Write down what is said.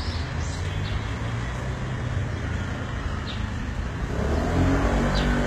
(no speech)